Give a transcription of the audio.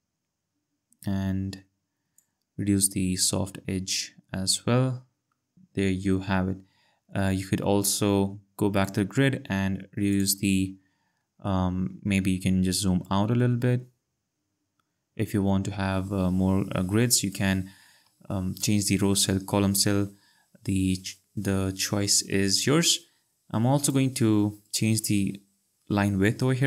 and reduce the soft edge as well. There you have it. You could also go back to the grid and reduce the maybe you can just zoom out a little bit. If you want to have more grids, you can change the row cell, column cell. The choice is yours. I'm also going to change the line width over here.